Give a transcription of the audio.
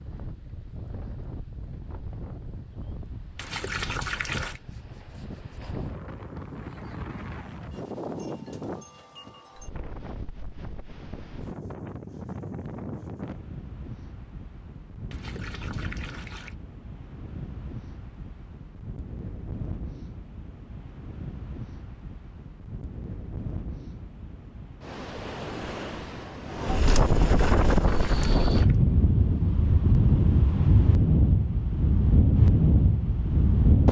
(no speech)